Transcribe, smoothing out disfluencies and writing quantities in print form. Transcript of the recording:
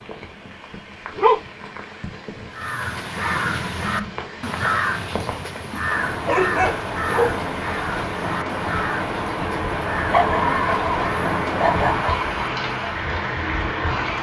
(no speech)